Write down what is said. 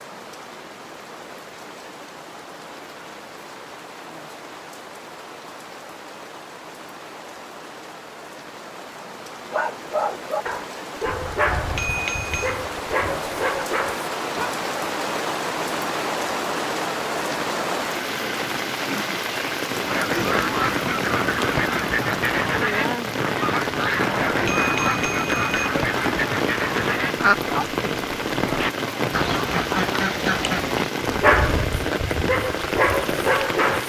(no speech)